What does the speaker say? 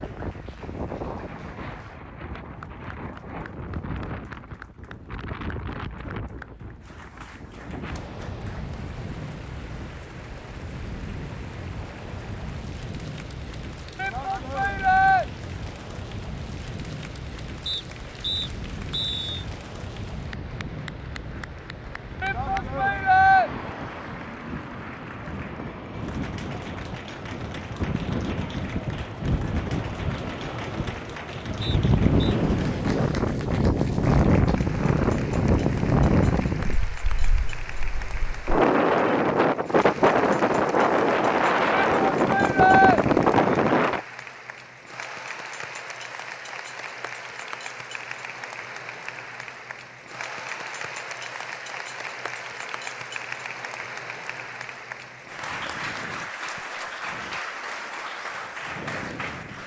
(no speech)